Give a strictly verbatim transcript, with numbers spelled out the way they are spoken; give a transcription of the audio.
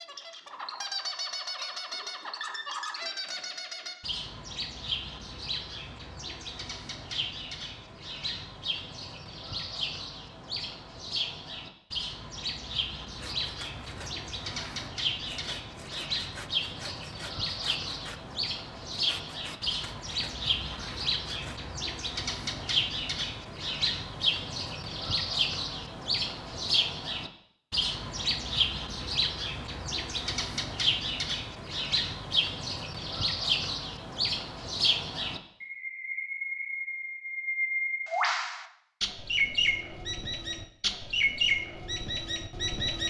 (no speech)